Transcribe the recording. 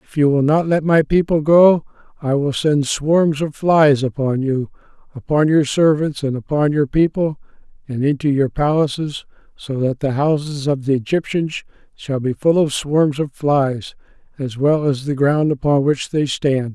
If you will not let my people go, I will send swarms of flies upon you, upon your servants and upon your people, and into your palaces, so that the houses of the Egyptians shall be full of swarms of flies, as well as the ground upon which they stand.